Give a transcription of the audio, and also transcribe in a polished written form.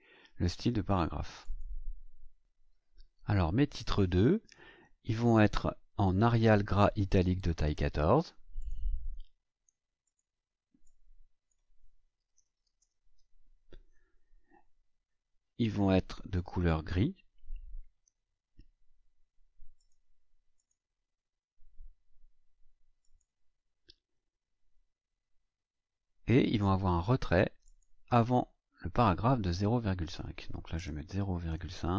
le style de paragraphe. Alors mes titres 2, ils vont être en Arial gras italique de taille 14. Ils vont être de couleur gris. Et ils vont avoir un retrait avant le paragraphe de 0,5. Donc là je vais mettre 0,5.